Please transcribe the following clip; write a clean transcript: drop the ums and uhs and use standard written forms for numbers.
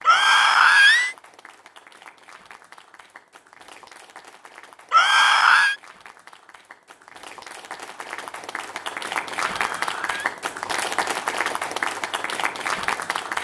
(no speech)